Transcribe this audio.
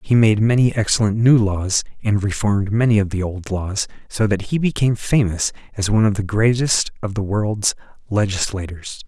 He made many excellent new laws and reformed many of the old laws, so that he became famous as one of the greatest of the world's legislators.